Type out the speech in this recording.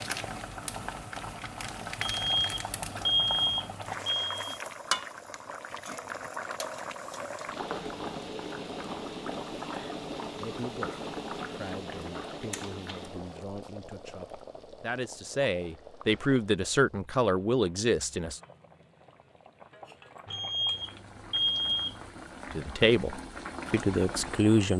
That is to say, they proved that a certain color will exist in a to the table. To the exclusion